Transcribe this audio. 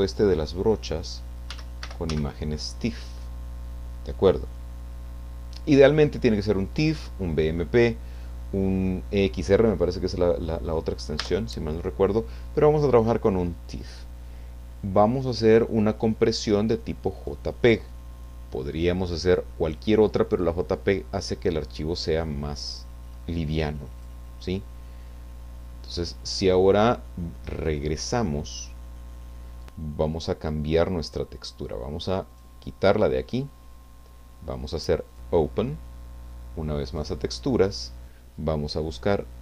de las brochas con imágenes TIFF, ¿de acuerdo? Idealmente tiene que ser un TIFF, un BMP, un EXR, me parece que es la otra extensión, si mal no recuerdo, pero vamos a trabajar con un TIFF. Vamos a hacer una compresión de tipo JPEG. Podríamos hacer cualquier otra, pero la JPEG hace que el archivo sea más liviano, ¿sí? Entonces, si ahora regresamos, vamos a cambiar nuestra textura. Vamos a quitarla de aquí. Vamos a hacer Open. Una vez más a texturas. Vamos a buscar